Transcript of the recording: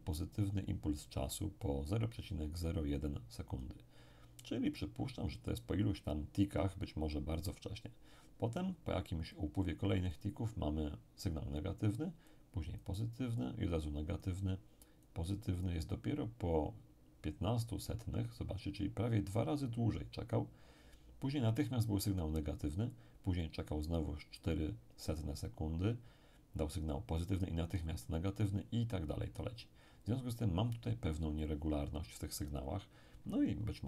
pozytywny impuls czasu po 0,01 sekundy. Czyli przypuszczam, że to jest po iluś tam tikach, być może bardzo wcześnie. Potem po jakimś upływie kolejnych tików mamy sygnał negatywny, później pozytywny i od razu negatywny. Pozytywny jest dopiero po 15 setnych, zobaczcie, czyli prawie 2 razy dłużej czekał. Później natychmiast był sygnał negatywny, później czekał znowu 0,04 sekundy, dał sygnał pozytywny i natychmiast negatywny i tak dalej to leci. W związku z tym mam tutaj pewną nieregularność w tych sygnałach, no i być